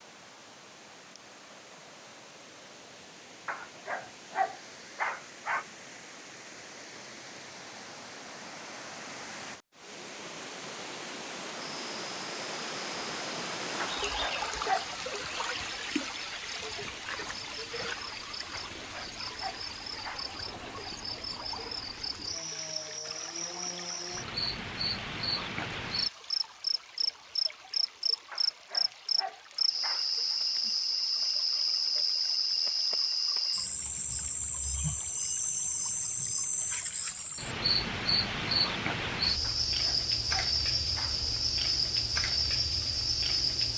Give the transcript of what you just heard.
(no speech)